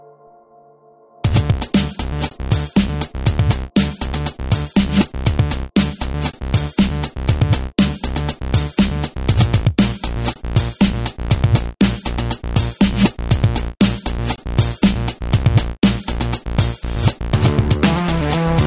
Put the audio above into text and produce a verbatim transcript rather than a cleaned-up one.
(no speech)